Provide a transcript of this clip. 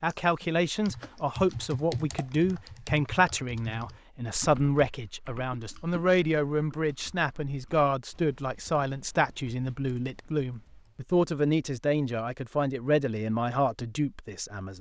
Our calculations, our hopes of what we could do, came clattering now in a sudden wreckage around us. On the radio room bridge, Snap and his guard stood like silent statues in the blue lit gloom. The thought of Anita's danger, I could find it readily in my heart to dupe this Amazon.